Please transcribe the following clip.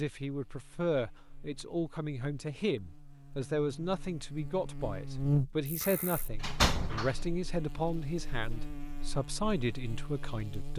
if he would prefer it all coming home to him, as there was nothing to be got by it. But he said nothing, and resting his head upon his hand, subsided into a kind of